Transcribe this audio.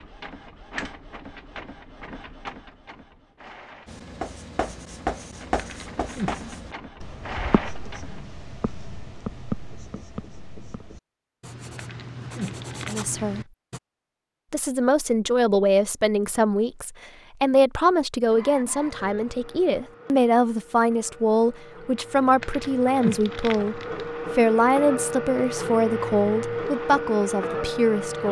Miss her. This is the most enjoyable way of spending some weeks, and they had promised to go again sometime and take Edith, made of the finest wool, which from our pretty lambs we pull, fair lioned slippers for the cold, with buckles of the purest gold.